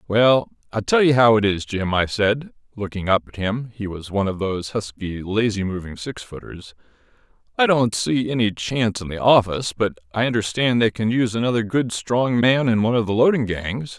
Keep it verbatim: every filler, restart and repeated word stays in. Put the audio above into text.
"Well, I'll tell you how it is, Jim," I said, looking up at him. He was one of those husky, lazy-moving six-footers. "I don't see any chance in the office, but I understand they can use another good, strong man in one of the loading gangs.